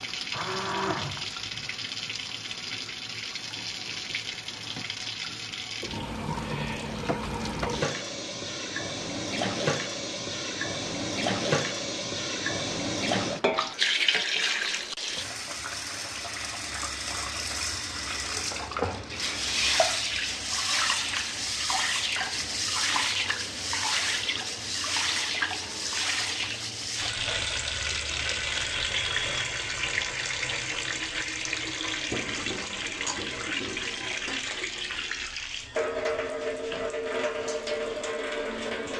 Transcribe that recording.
(no speech)